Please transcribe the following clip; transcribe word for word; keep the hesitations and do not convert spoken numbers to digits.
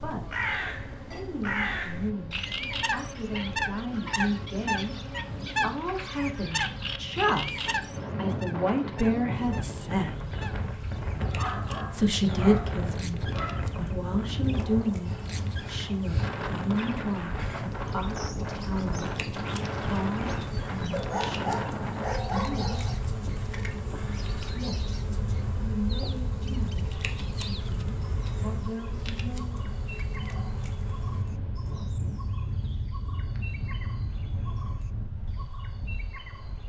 But in the afternoon, after they had dined and moved away, all happened just as the white bear had said. So she did kiss him, but while she was doing it, she let one drop of hot Italian fall on his cheek. Yes, you may do, said he. What will he know?